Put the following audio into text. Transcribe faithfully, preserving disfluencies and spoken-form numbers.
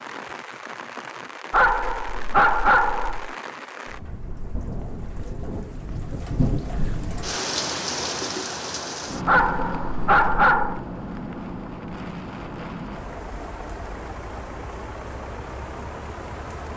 (no speech)